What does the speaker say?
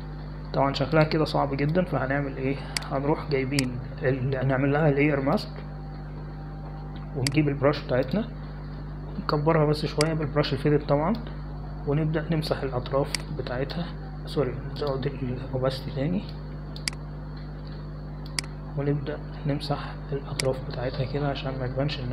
طبعا شكلها كده صعب جدا، فهنعمل ايه؟ هنروح جايبين هنعمل لها لاير ماسك، ونجيب البراش بتاعتنا نكبرها بس شويه بالبراش الفيدد طبعا، ونبدا نمسح الاطراف بتاعتها. سوري، نزود الاوباسيتي تاني، ونبدا نمسح الاطراف بتاعتها كده عشان ما يبانش